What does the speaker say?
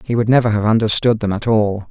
he would never have understood them at all.